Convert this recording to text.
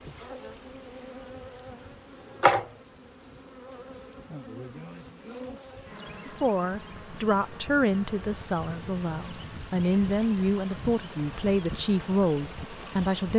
Four dropped her into the cellar below, and in them you and the thought of you play the chief role, and I shall